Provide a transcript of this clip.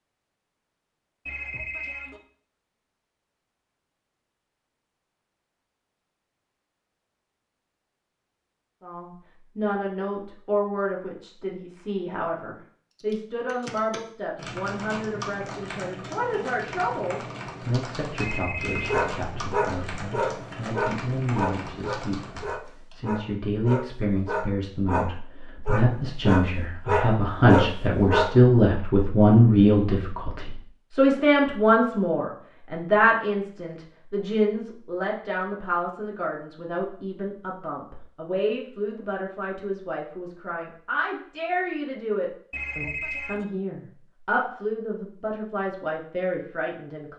song. Not a note or word of which did he see, however. They stood on the marble steps, 100 abreast, and shouted, "What is our trouble?" No such a calculation, Captain Forrester. I continue to speak, since your daily experience bears them out. But at this juncture, I have a hunch that we're still left with one real difficulty. So he stamped once more, and that instant the Djinns let down the palace of the gardens without even a bump. Away flew the butterfly to his wife, who was crying, "I dare you to do it!" "Come here." Up flew the butterfly's wife, very frightened and